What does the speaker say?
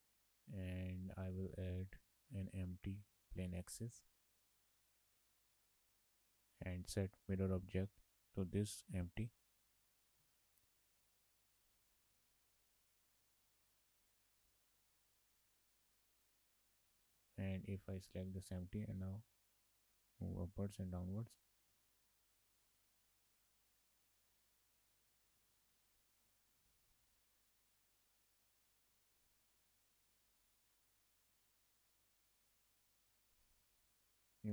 and I will add an empty plane axis and set mirror object to this empty. And if I select this empty and now move upwards and downwards,